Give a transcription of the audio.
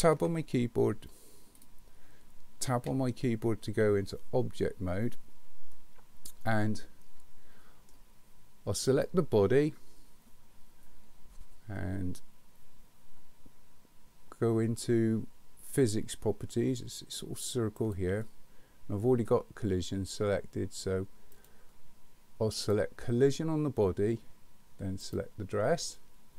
tab on my keyboard to go into object mode, and I'll select the body and go into physics properties. It's this sort of circle here. I've already got collision selected, so I'll select collision on the body, then select the dress,